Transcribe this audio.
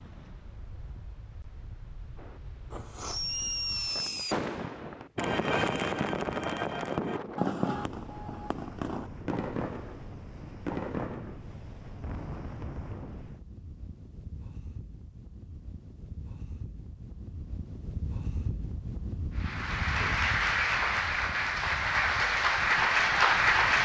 (no speech)